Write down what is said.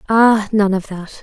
Ah, none of that.